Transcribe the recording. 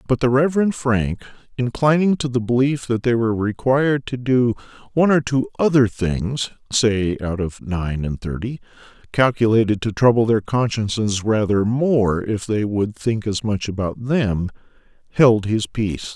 But the Reverend Frank, inclining to the belief that they were required to do 1 or 2 other things, say out of 9 and 30, calculated to trouble their consciences rather more if they would think as much about them, held his peace.